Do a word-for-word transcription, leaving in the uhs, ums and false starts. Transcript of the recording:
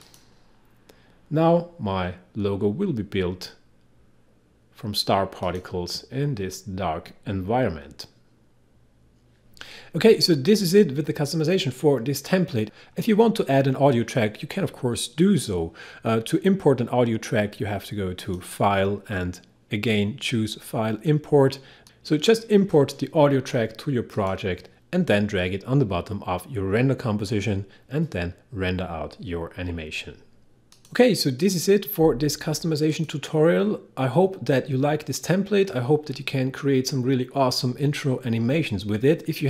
Now my logo will be built from star particles in this dark environment. Okay, so this is it with the customization for this template. If you want to add an audio track, you can of course do so. Uh, to import an audio track, you have to go to File and again choose File Import. So just import the audio track to your project and then drag it on the bottom of your render composition and then render out your animation. Okay, so this is it for this customization tutorial. I hope that you like this template. I hope that you can create some really awesome intro animations with it. If you